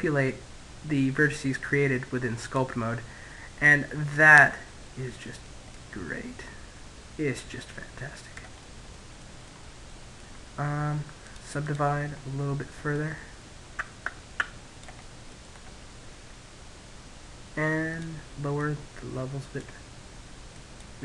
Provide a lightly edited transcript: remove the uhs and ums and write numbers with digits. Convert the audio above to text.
manipulate the vertices created within sculpt mode, and that is just great. It's just fantastic. Subdivide a little bit further, and lower the levels a bit.